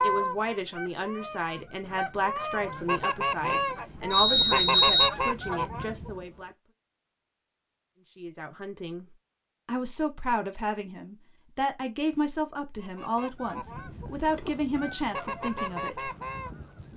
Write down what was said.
It was whitish on the underside and had black stripes on the upper side, and all the time he kept twitching it just the way Black Pussy does when she is out hunting. I was so proud of having him that I gave myself up to him all at once, without giving him a chance of thinking of it.